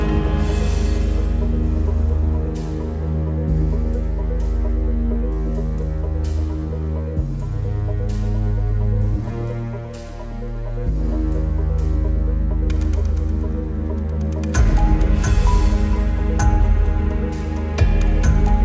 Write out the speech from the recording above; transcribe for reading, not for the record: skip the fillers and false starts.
(no speech)